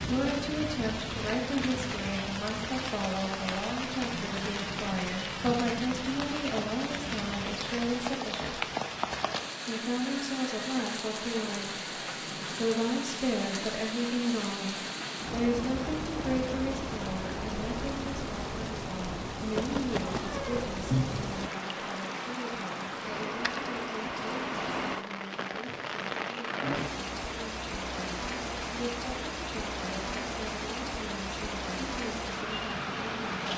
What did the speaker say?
Loyalty attempts to write the history in the months that follow along the captivity of Brian, but my testimony along this line is surely sufficient. We found ourselves at last what we wanted. The lives spared, but everything gone. There is nothing to pray for his power, and nothing to smile for his love. Many years his goodness has been regarded as a tribute to us, but we recollected very justly when we engaged him to be with us in his first campaign. He expected to go forth, but for the last time seemed too weak to go back any longer.